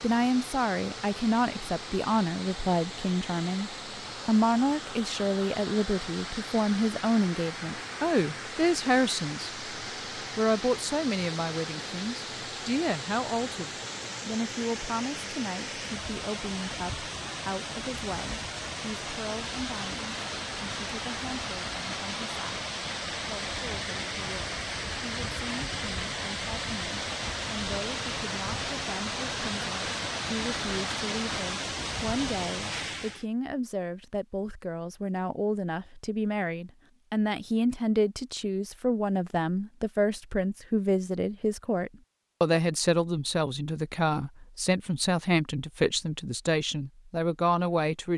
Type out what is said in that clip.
"Then I am sorry, I cannot accept the honor," replied King Charming. "A monarch is surely at liberty to form his own engagement." "Oh, there's Harrison's, where I bought so many of my wedding things. Dear, how altered." "Then if you will promise tonight to keep the opium cup out of his way, use pearls and diamonds," and she took a handful of them from her side, so assuredly he would. He would see the king and Falconel, and though he could not defend his princess, he refused to leave her. One day, the king observed that both girls were now old enough to be married, and that he intended to choose for one of them the first prince who visited his court. They had settled themselves into the car, sent from Southampton to fetch them to the station. They were gone away to